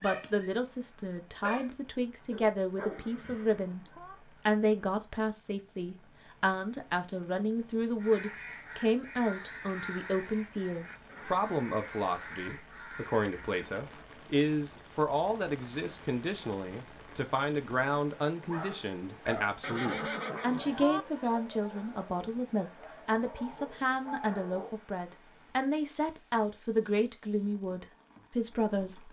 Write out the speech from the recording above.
But the little sister tied the twigs together with a piece of ribbon, and they got past safely, and, after running through the wood, came out onto the open fields. The problem of philosophy, according to Plato, is for all that exists conditionally to find a ground unconditioned and absolute. And she gave her grandchildren a bottle of milk and a piece of ham and a loaf of bread, and they set out for the great gloomy wood. His brothers,